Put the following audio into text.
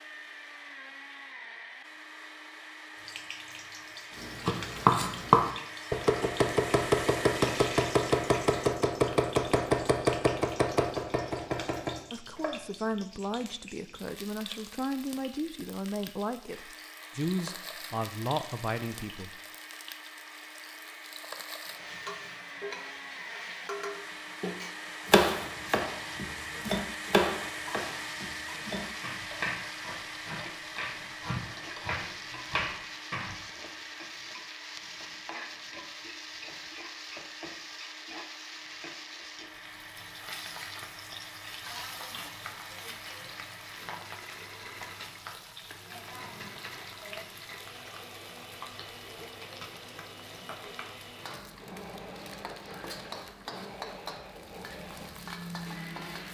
If I am obliged to be a clergyman, I shall try and do my duty, though I mayn't like it. Jews are law-abiding people.